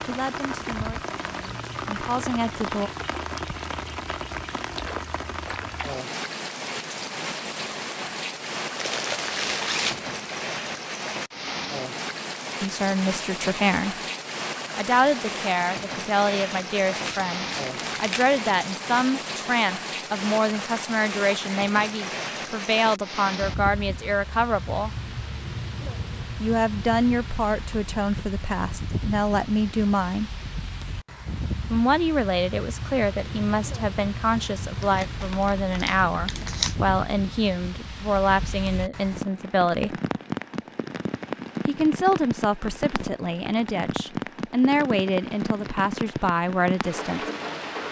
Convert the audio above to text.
He led them to the north island, and pausing at the door, concerned Mr. Treherne. I doubted the care, the fidelity of my dearest friend. I dreaded that, in some trance of more than customary duration, they might be prevailed upon to regard me as irrecoverable. You have done your part to atone for the past. Now let me do mine. From what he related, it was clear that he must have been conscious of life for more than an hour, while inhumed, before lapsing into insensibility. He concealed himself precipitately in a ditch, and there waited until the passers-by were at a distance.